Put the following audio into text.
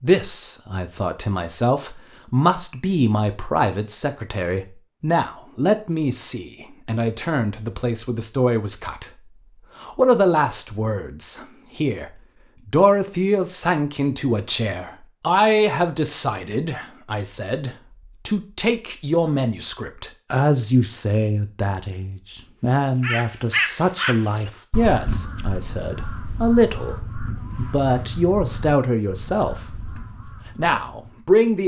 This, I thought to myself, must be my private secretary. Now, let me see. And I turned to the place where the story was cut. What are the last words? Here. Dorothea sank into a chair. I have decided, I said, to take your manuscript. As you say at that age, and after such a life. Yes, I said, a little. But you're stouter yourself. Now, bring the